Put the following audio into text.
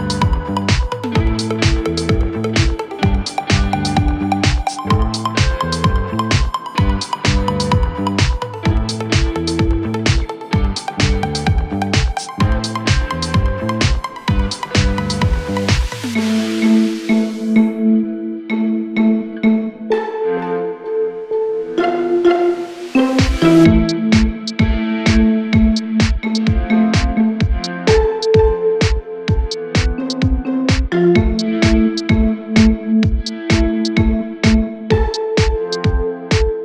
(no speech)